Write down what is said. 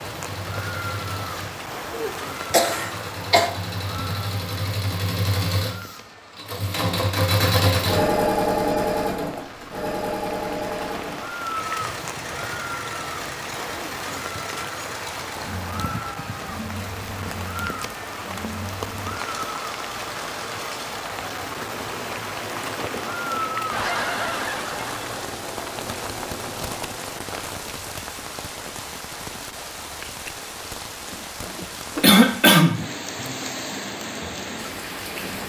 (no speech)